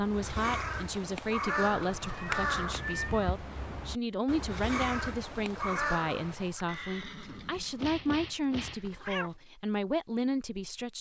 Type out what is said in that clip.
The sun was hot, and she was afraid to go out lest her complexion should be spoiled. She need only to run down to the spring close by, and say softly, "I should like my churns to be full, and my wet linen to be stretched